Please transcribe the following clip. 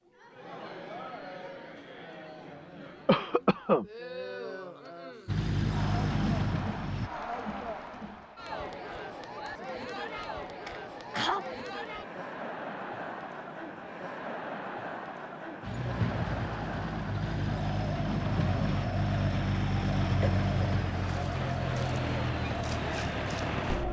Boo.